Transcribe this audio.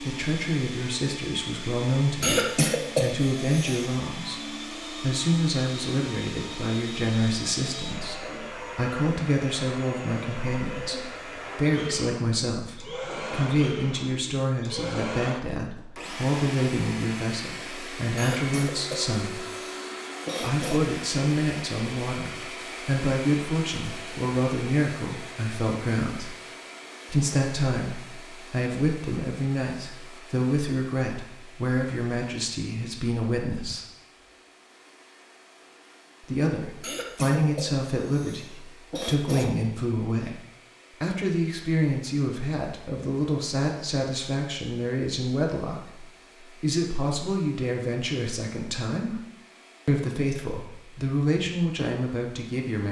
The treachery of your sisters was well known to me, and to avenge your wrongs. As soon as I was liberated by your generous assistance, I called together several of my companions, bears like myself, conveyed into your storehouses at Baghdad all the lading of your vessel, and afterwards sunk. I floated some minutes on the water, and by good fortune, or rather miracle, I felt ground. Since that time, I have whipped him every night, though with regret, whereof your majesty has been a witness. The other, finding itself at liberty, took wing and flew away. After the experience you have had of the little satisfaction there is in wedlock, is it possible you dare venture a second time? Of the faithful, the relation which I am about to give your